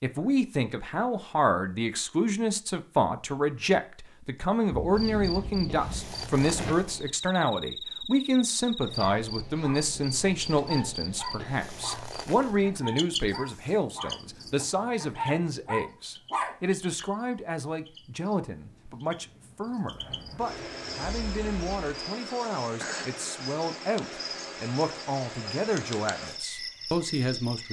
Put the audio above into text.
If we think of how hard the exclusionists have fought to reject the coming of ordinary-looking dust from this Earth's externality, we can sympathize with them in this sensational instance, perhaps. One reads in the newspapers of hailstones the size of hens' eggs. It is described as like gelatin, but much firmer. But, having been in water 24 hours, it swelled out and looked altogether gelatinous. Suppose he has most